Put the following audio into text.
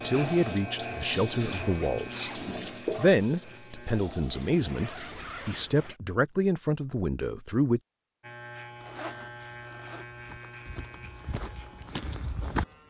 till he had reached the shelter of the walls. Then, to Pendleton's amazement, he stepped directly in front of the window through which